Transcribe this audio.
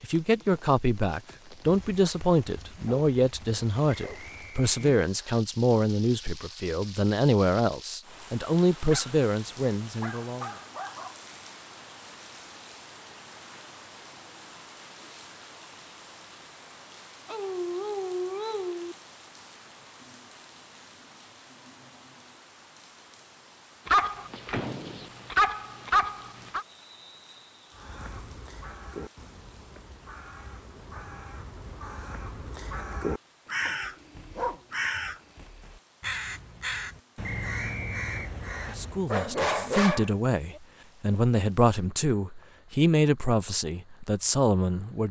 If you get your copy back, don't be disappointed, nor yet disheartened. Perseverance counts more in the newspaper field than anywhere else, and only perseverance wins in the long run. The schoolmaster fainted away, and when they had brought him to, he made a prophecy that Solomon would